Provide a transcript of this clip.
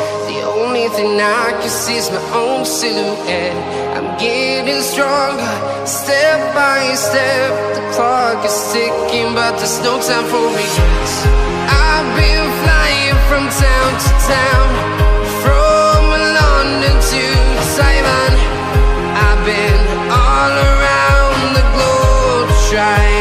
The only thing I can see is my own silhouette. I'm getting stronger, step by step. The clock is ticking, but there's no time for regrets. I've been flying from town to town, from London to Taiwan. I've been all around the globe trying